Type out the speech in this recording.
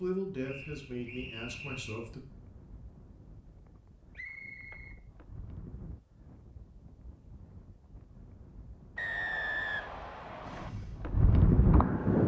Little death has made me ask myself the